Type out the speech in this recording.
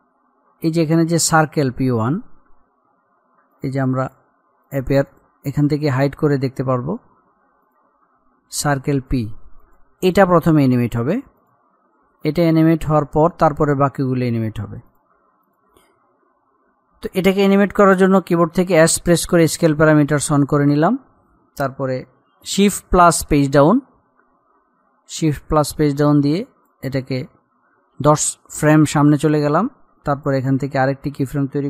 এই যে এখানে যে সার্কেল P1 এই যে আমরা অ্যাপিয়ার এখান থেকে হাইড করে দেখতে পারবো সার্কেল P এটা প্রথমে অ্যানিমেট হবে এটা অ্যানিমেট হওয়ার পর তারপরে বাকিগুলো অ্যানিমেট হবে তো এটাকে অ্যানিমেট করার জন্য কিবোর্ড থেকে S প্রেস করে স্কেল প্যারামিটারস অন করে নিলাম তারপরে শিফট প্লাস পেজ ডাউন দিয়ে এটাকে 10 ফ্রেম সামনে চলে গেলাম তারপর এখান থেকে আরেকটি কি ফ্রেম তৈরি